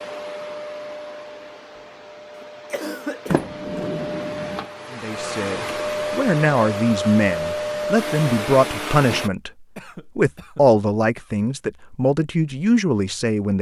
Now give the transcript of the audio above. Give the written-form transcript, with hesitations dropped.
They said, "Where now are these men? Let them be brought to punishment," with all the like things that multitudes usually say when